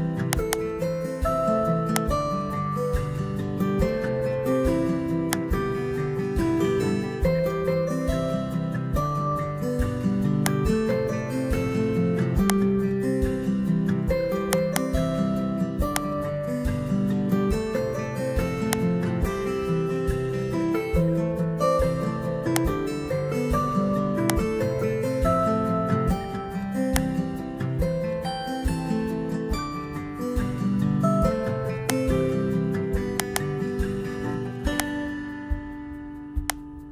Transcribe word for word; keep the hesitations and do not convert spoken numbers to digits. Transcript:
(no speech)